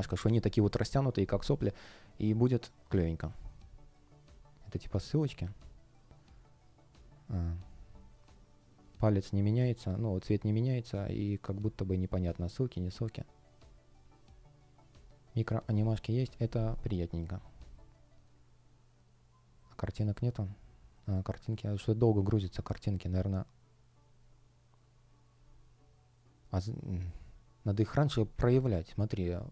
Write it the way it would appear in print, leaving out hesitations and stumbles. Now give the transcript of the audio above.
что они такие вот растянутые, как сопли, и будет клевенько. Это типа ссылочки. Палец не меняется, ну, цвет не меняется, и как будто бы непонятно, ссылки, не ссылки. Микроанимашки есть, это приятненько. Картинок нету. Картинки, что долго грузятся картинки, наверное. Надо их раньше проявлять. Смотри,